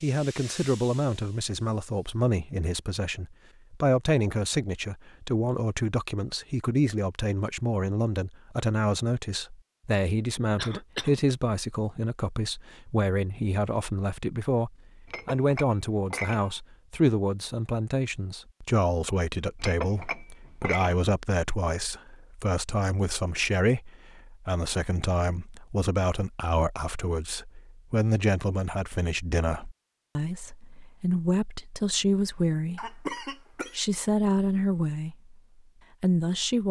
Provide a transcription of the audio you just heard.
He had a considerable amount of Mrs. Mallathorpe's money in his possession. By obtaining her signature to 1 or 2 documents, he could easily obtain much more in London at an hour's notice. There he dismounted, hid his bicycle in a coppice, wherein he had often left it before, and went on towards the house, through the woods and plantations. Charles waited at table, but I was up there twice. First time with some sherry, and the second time was about an hour afterwards, when the gentleman had finished dinner. And wept till she was weary. She set out on her way, and thus she